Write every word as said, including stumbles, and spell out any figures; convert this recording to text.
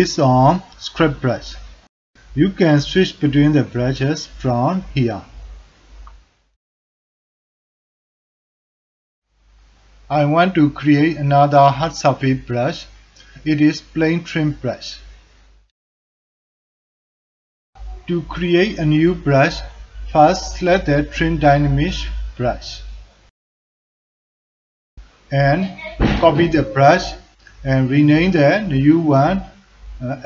is on scrub brush. You can switch between the brushes from here. I want to create another hard surface brush. It is plain trim brush. To create a new brush, first select the Trim Dynamic brush and copy the brush and rename the new one uh,